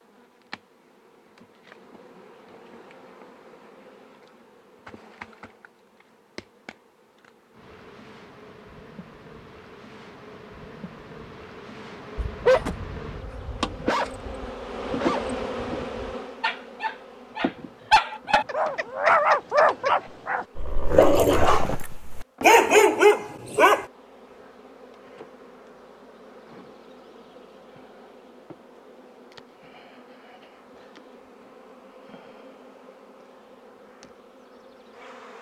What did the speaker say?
(no speech)